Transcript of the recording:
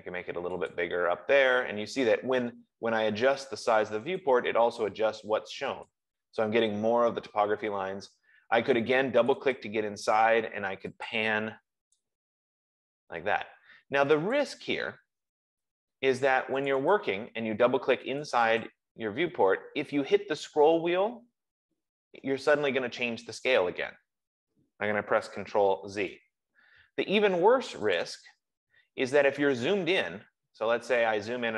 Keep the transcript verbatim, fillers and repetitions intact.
I can make it a little bit bigger up there. And you see that when, when I adjust the size of the viewport, it also adjusts what's shown. So I'm getting more of the topography lines. I could again double click to get inside, and I could pan like that. Now the risk here is that when you're working and you double click inside your viewport, if you hit the scroll wheel, you're suddenly going to change the scale again. I'm going to press Control Z. The even worse risk is that if you're zoomed in, so let's say I zoom in